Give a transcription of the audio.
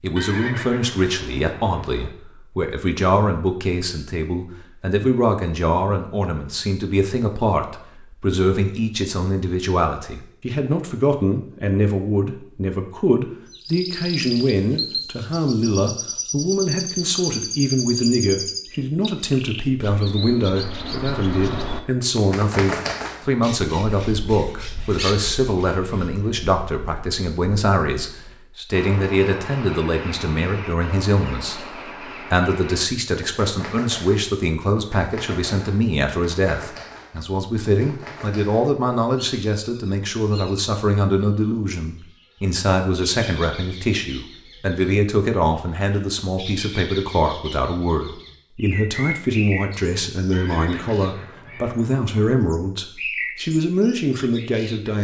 It was a room furnished richly, yet oddly, where every jar and bookcase and table, and every rug and jar and ornament seemed to be a thing apart, preserving each its own individuality. He had not forgotten, and never would, never could, the occasion when, to harm Lilla, the woman had consorted even with the nigger. She did not attempt to peep out of the window, but Adam did, and saw nothing. 3 months ago I got this book, with a very civil letter from an English doctor practicing at Buenos Aires, stating that he had attended the late Mr. Merritt during his illness, and that the deceased had expressed an earnest wish that the enclosed packet should be sent to me after his death. As was befitting, I did all that my knowledge suggested to make sure that I was suffering under no delusion. Inside was a second wrapping of tissue, and Vivier took it off and handed the small piece of paper to Clark without a word. In her tight-fitting white dress and ermine collar, but without her emeralds, she was emerging from the gate of